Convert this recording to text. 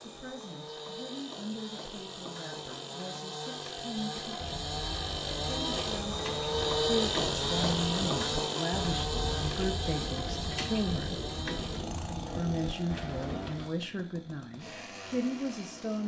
The present, hidden under the paper wrapper, was a 6-pin teacup. Kitty found it, filled its dining room lavishly on birthday gifts to children. Firm as usual, and wish her good night, Kitty was astonished